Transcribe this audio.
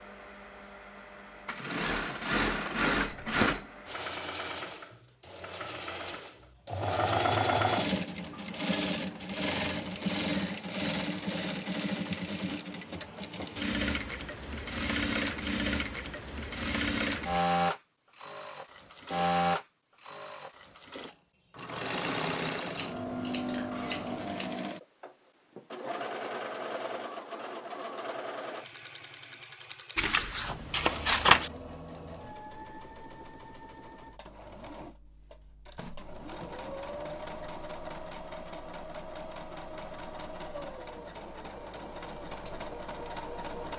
(no speech)